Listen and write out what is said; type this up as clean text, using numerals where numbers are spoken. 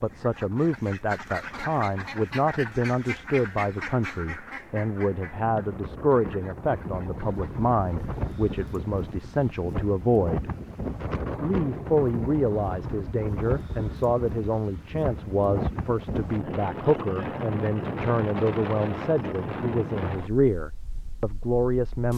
but such a movement at that time would not have been understood by the country, and would have had a discouraging effect on the public mind, which it was most essential to avoid. Lee fully realized his danger, and saw that his only chance was, first to beat back Hooker, and then to turn and overwhelm Sedgwick, who was in his rear. Of glorious memory